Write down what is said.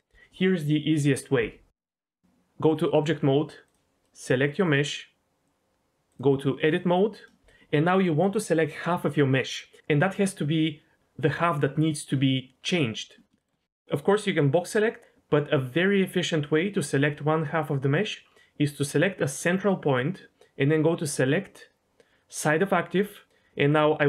Here's the easiest way. Go to Object Mode, select your mesh, go to Edit Mode, and now you want to select half of your mesh, and that has to be the half that needs to be changed. Of course, you can box select, but a very efficient way to select one half of the mesh is to select a central point and then go to Select, Side of Active, and now I